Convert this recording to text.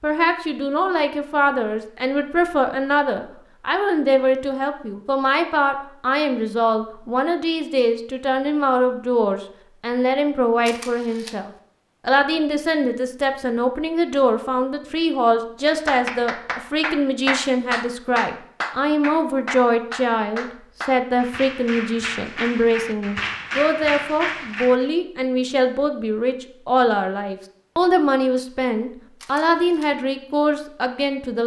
Perhaps you do not like your father's and would prefer another. I will endeavor to help you. For my part, I am resolved one of these days to turn him out of doors and let him provide for himself. Aladdin descended the steps and opening the door found the 3 halls just as the African magician had described. I am overjoyed, child, said the African magician, embracing him. Go therefore boldly and we shall both be rich all our lives. All the money was spent. Aladdin had recourse again to the